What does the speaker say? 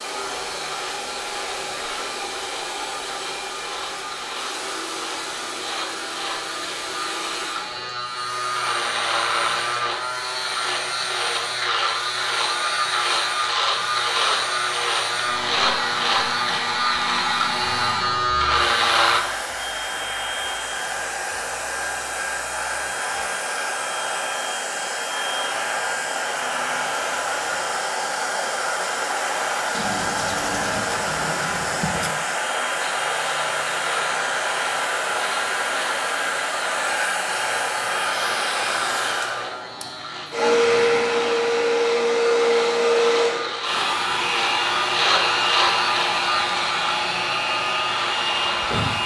(no speech)